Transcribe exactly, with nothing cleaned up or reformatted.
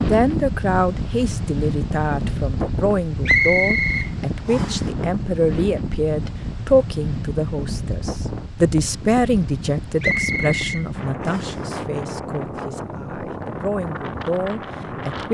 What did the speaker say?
Then the crowd hastily retired from the drawing-room door, at which the emperor reappeared, talking to the hostess. The despairing, dejected expression of Natasha's face caught his eye. The drawing-room door, at which